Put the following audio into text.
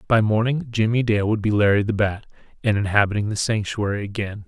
By morning, Jimmy Dale would be Larry the Bat and inhabiting the sanctuary again.